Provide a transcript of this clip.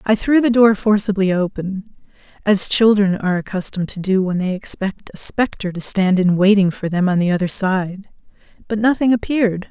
I threw the door forcibly open, as children are accustomed to do when they expect a spectre to stand in waiting for them on the other side. But nothing appeared.